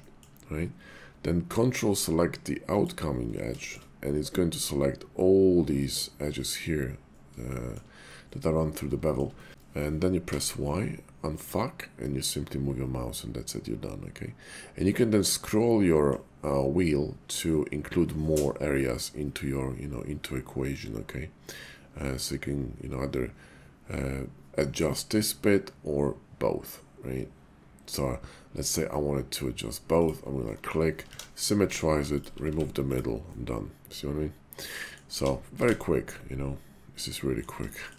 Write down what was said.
right? Then Control select the outcoming edge, and it's going to select all these edges here that are run through the bevel. And then you press Y, unfuck, and you simply move your mouse, and that's it, you're done, okay? And you can then scroll your wheel to include more areas into your, into equation, okay? So you can, either adjust this bit or both, right? So let's say I wanted to adjust both. I'm gonna click, symmetrize it, remove the middle, I'm done. See what I mean? So very quick, this is really quick.